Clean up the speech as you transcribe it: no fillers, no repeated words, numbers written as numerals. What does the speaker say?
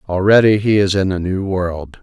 Already he is in a new world.